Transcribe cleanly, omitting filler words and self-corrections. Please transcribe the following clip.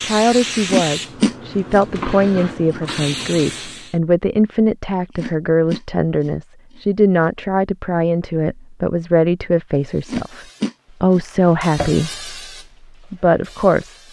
Child as she was, she felt the poignancy of her son's grief, and with the infinite tact of her girlish tenderness, she did not try to pry into it, but was ready to efface herself. Oh, so happy. But, of course,